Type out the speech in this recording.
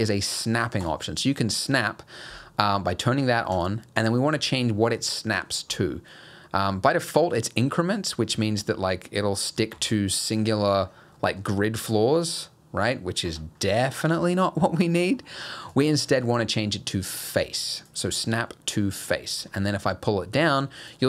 is a snapping option. So you can snap by turning that on, and then we want to change what it snaps to. By default, it's increments, which means that like it'll stick to singular like grid floors, right? Which is definitely not what we need. We instead want to change it to face. So snap to face. And then if I pull it down, you'll